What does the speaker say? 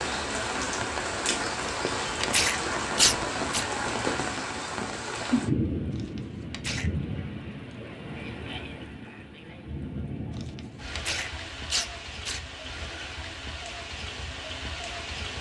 (no speech)